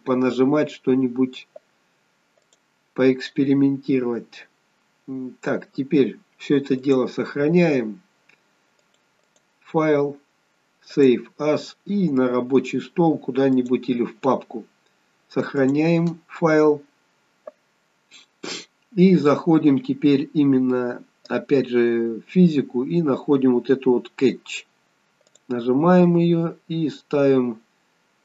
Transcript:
понажимать что-нибудь, поэкспериментировать. Так, теперь все это дело сохраняем. Файл, Save As и на рабочий стол куда-нибудь или в папку. Сохраняем файл. И заходим теперь именно, опять же, в физику и находим вот эту вот catch. Нажимаем ее и ставим